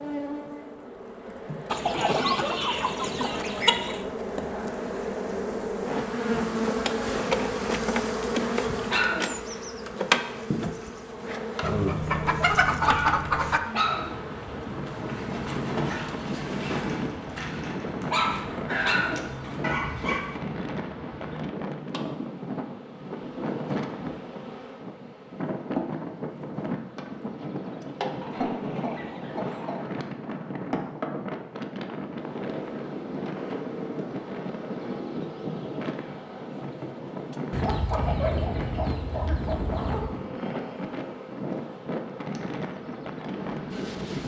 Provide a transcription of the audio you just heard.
(no speech)